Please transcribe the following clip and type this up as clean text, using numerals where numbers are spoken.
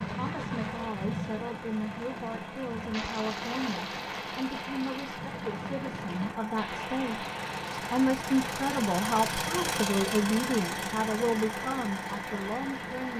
Thomas Mackay settled in the Hobart Hills in California and became a respected citizen of that state. Almost incredible how passively obedient Cattle will become after long training.